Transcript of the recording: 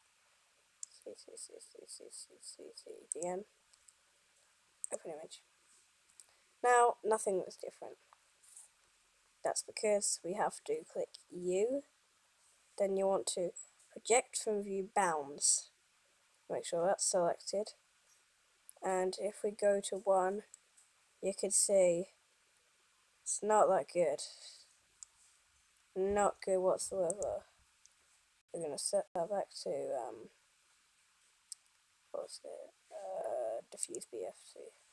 DM. Open image. Now nothing looks different. That's because we have to click U. Then you want to project from view bounds. Make sure that's selected. And if we go to 1, you can see it's not that good. Not good whatsoever. We're going to set that back to what's it? Diffuse BFC.